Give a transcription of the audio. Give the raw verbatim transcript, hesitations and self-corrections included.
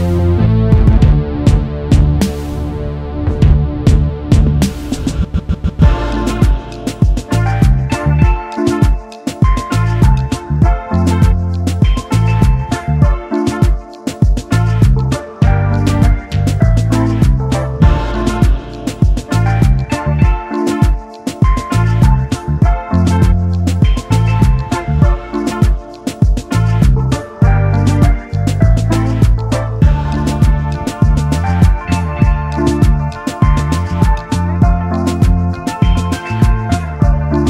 (no speech)